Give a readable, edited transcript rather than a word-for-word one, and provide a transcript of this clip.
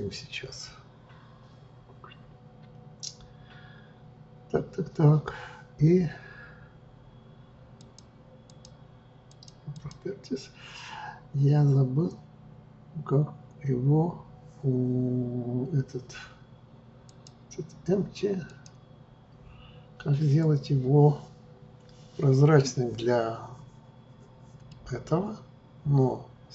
сейчас. Так. И я забыл, как его этот empty, как сделать его прозрачным для этого, но